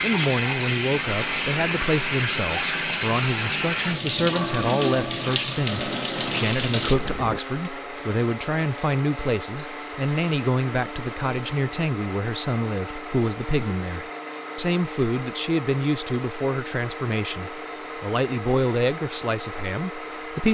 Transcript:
In the morning, when he woke up, they had the place to themselves, for on his instructions the servants had all left first thing, Janet and the cook to Oxford, where they would try and find new places, and Nanny going back to the cottage near Tangley where her son lived, who was the pigman there. Same food that she had been used to before her transformation, a lightly boiled egg or slice of ham,